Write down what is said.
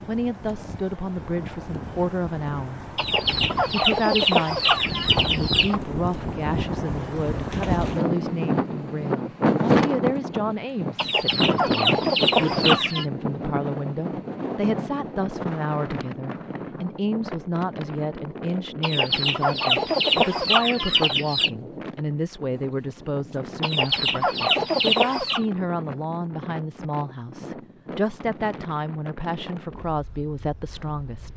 When he had thus stood upon the bridge for some quarter of an hour, he took out his knife, and with deep rough gashes in the wood cut out Lily's name from the rail. "Why, there is John Eames," said he to Dora, who had first seen him from the parlour window. They had sat thus for an hour together, and Eames was not as yet an inch nearer to his object; but the squire preferred walking, and in this way they were disposed of soon after breakfast. He had last seen her on the lawn behind the Small House, just at that time when her passion for Crosbie was at the strongest.